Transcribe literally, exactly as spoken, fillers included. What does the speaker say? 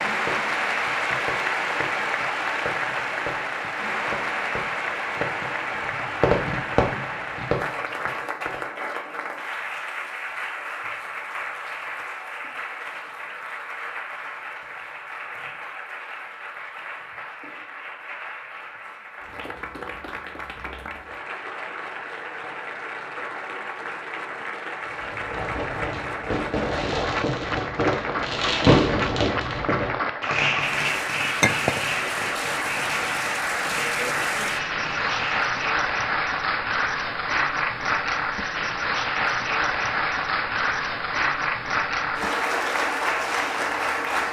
(no speech)